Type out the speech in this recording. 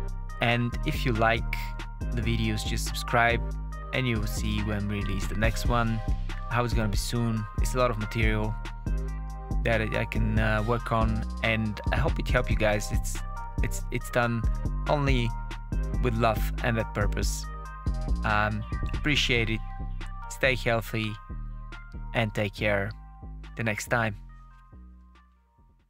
And if you like the videos, just subscribe and you will see when we release the next one, how it's gonna be soon. It's a lot of material that I can work on, and I hope it helped you guys. It's done only with love and that purpose. Appreciate it. Stay healthy and take care. The next time.